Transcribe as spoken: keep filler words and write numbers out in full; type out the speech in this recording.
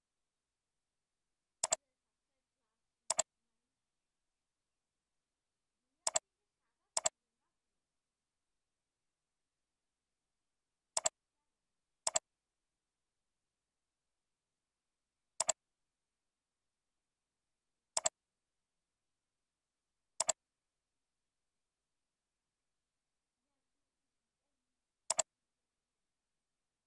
(no speech)